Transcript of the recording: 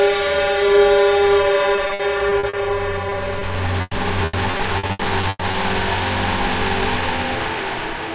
(no speech)